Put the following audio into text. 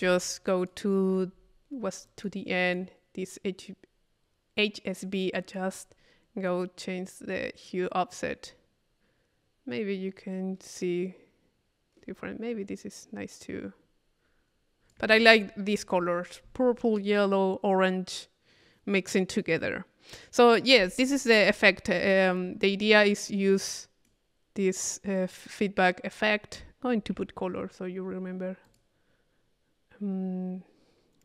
just go to the end, this HSB adjust, go change the hue offset. Maybe you can see different, maybe this is nice too. But I like these colors, purple, yellow, orange, mixing together. So yes, this is the effect. The idea is use this feedback effect. I'm going to put color so you remember.